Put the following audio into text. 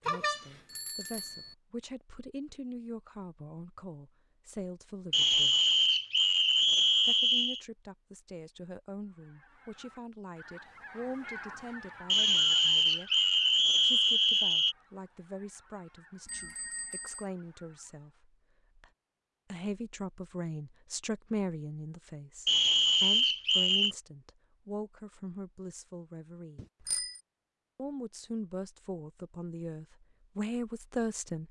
The next day, the vessel, which had put into New York Harbor on call, sailed for Liverpool. Katerina tripped up the stairs to her own room, which she found lighted, warmed and attended by her maid, Maria. She skipped about, like the very sprite of mischief, exclaiming to herself. A heavy drop of rain struck Marian in the face, and, for an instant, woke her from her blissful reverie. The storm would soon burst forth upon the earth. Where was Thurston?